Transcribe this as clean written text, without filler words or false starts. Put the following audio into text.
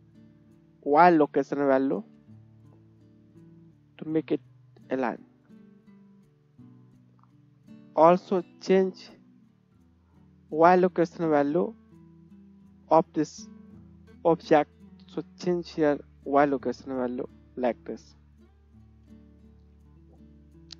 while location value to make it align. Also change while location value of this object. So change here while location value like this.